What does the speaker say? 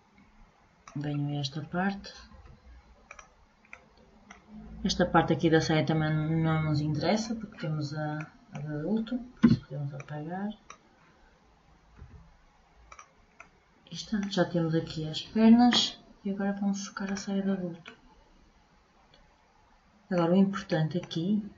venho a esta parte. Esta parte aqui da saia também não nos interessa, porque temos a de adulto, por isso podemos apagar. E está, já temos aqui as pernas e agora vamos focar a saia de adulto. Agora o importante aqui